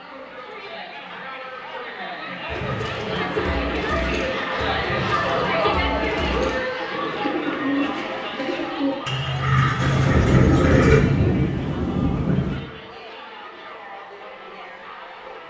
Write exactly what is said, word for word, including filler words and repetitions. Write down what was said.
(no speech)